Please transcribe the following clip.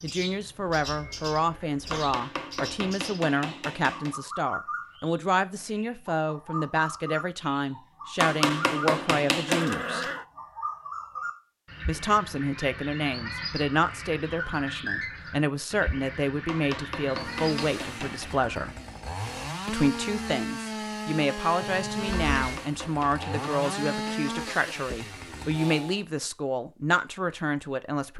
The Juniors Forever, hurrah fans hurrah. Our team is a winner, our captain's a star. And we'll drive the senior foe from the basket every time, shouting the war cry of the juniors. Miss Thompson had taken their names, but had not stated their punishment, and it was certain that they would be made to feel the full weight of her displeasure. Between two things, you may apologize to me now and tomorrow to the girls you have accused of treachery, or you may leave this school, not to return to it unless